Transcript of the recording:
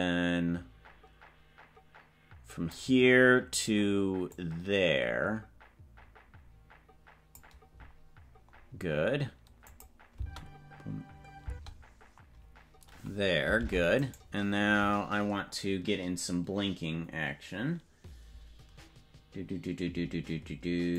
then from here to there. Good. There, good. And now I want to get in some blinking action.